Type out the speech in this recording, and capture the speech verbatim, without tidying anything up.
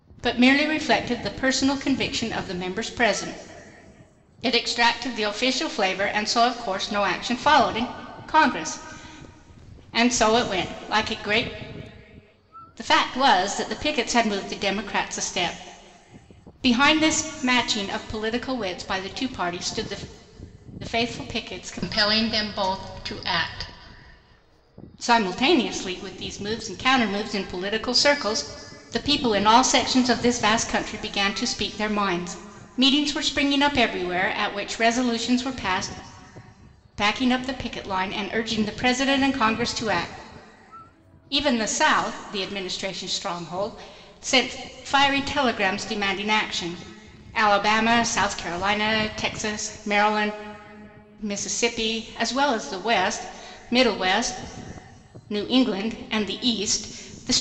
but merely reflected the personal conviction of the members present. It extracted the official flavor, and so of course no action followed in Congress. And so it went, like a great... The fact was that the pickets had moved the Democrats a step. Behind this matching of political wits by the two parties stood the, the faithful pickets, compelling them both to act. Simultaneously with these moves and counter-moves in political circles, the people in all sections of this vast country began to speak their minds. Meetings were springing up everywhere at which resolutions were passed, backing up the picket line and urging the President and Congress to act. Even the South, the administration's stronghold, sent fiery telegrams demanding action. Alabama, South Carolina, Texas, Maryland, Mississippi, as well as the West, Middle West, New England, and the East